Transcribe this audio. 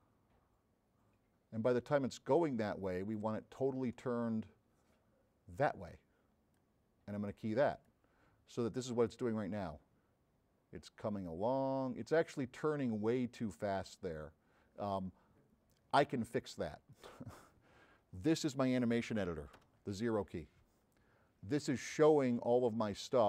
And by the time it's going that way, we want it totally turned that way. And I'm going to key that so that this is what it's doing right now. It's coming along. It's actually turning way too fast there. I can fix that. This is my animation editor, the 0 key. This is showing all of my stuff.